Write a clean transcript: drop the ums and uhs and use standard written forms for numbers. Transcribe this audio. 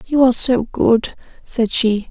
"You are so good," said she.